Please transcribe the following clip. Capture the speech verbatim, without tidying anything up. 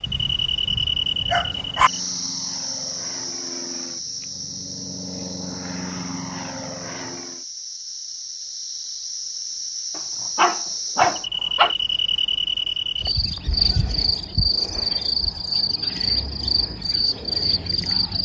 (no speech)